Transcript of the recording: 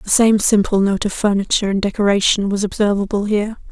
The same simple note of furniture and decoration was observable here,